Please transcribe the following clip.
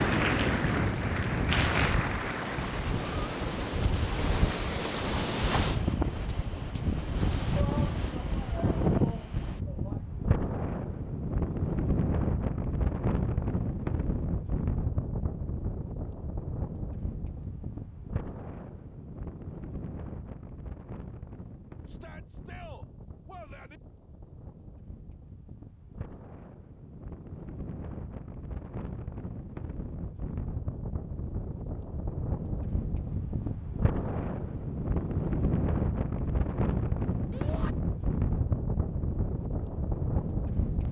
(no speech)